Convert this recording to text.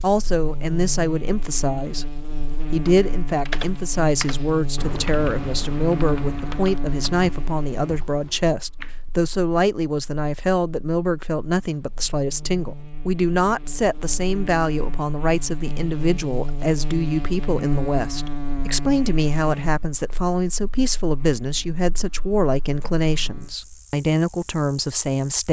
Also, and this I would emphasize," he did in fact emphasize his words to the terror of Mr. Milburgh with the point of his knife upon the other's broad chest, though so lightly was the knife held that Milburgh felt nothing but the slightest tingle, "we do not set the same value upon the rights of the individual as do you people in the West. Explain to me how it happens that following so peaceful a business you had such warlike inclinations." Identical terms of Sam's statement.